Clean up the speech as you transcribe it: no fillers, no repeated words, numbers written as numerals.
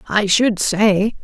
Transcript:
I should say